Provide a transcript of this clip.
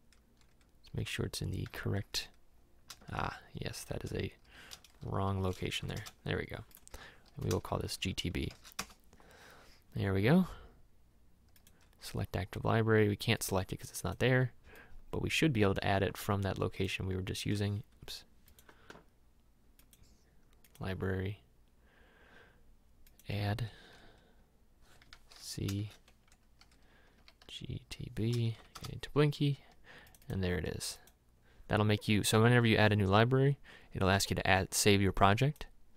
Let's make sure it's in the correct. Yes, that is a wrong location there. There we go. And we will call this GTB. There we go. Select active library. We can't select it because it's not there, but we should be able to add it from that location we were just using. Oops. Library. Add. C. GTB. Get into Blinky. And there it is. That'll make you, so whenever you add a new library, it'll ask you to save your project.